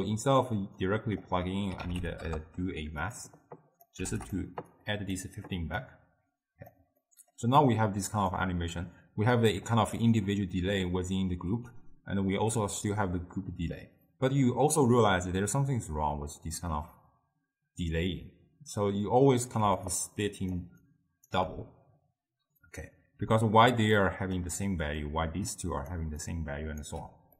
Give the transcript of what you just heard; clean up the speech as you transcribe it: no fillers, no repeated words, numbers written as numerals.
Instead of directly plugging in, I need to do a mask just to add this 15 back. Okay. So now we have this kind of animation. We have a kind of individual delay within the group, and we also still have the group delay. But you also realize that there's something wrong with this kind of delay. So you always kind of splitting double. Okay. Because why they are having the same value, why these two are having the same value, and so on.